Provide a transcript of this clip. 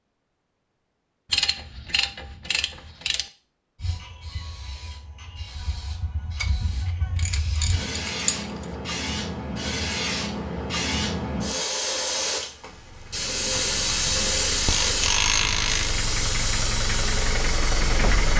(no speech)